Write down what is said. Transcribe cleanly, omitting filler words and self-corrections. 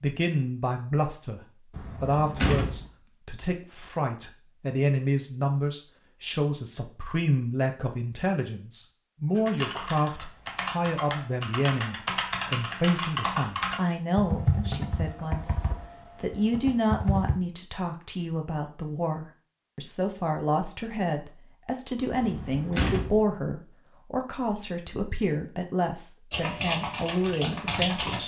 begin by bluster, but afterwards to take fright at the enemy's numbers shows a supreme lack of intelligence. Moor your craft higher up than the enemy, and facing the sun. "I know," she said once, "that you do not want me to talk to you about the war." She so far lost her head as to do anything which would bore her, or cause her to appear at less than an alluring advantage.